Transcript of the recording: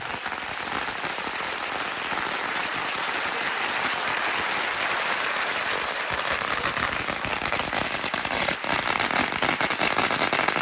(no speech)